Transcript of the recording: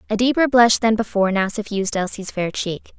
A deeper blush than before now suffused Elsie's fair cheek.